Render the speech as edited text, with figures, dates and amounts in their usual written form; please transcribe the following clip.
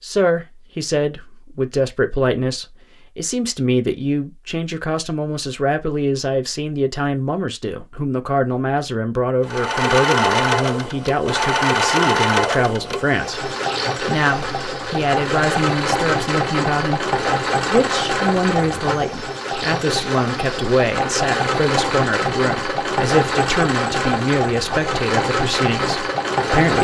"Sir," he said, with desperate politeness, "it seems to me that you change your costume almost as rapidly as I have seen the Italian mummers do, whom the Cardinal Mazarin brought over from Burgundy, and whom he doubtless took you to see during your travels to France. Now," he added, rising in his stirrups and looking about him, "which, I wonder, is the light?" Athos alone kept away, and sat in the furthest corner of the room, as if determined to be merely a spectator of the proceedings. Apparently